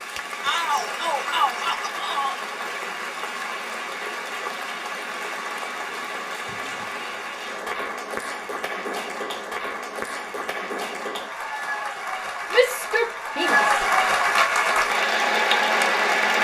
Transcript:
(no speech)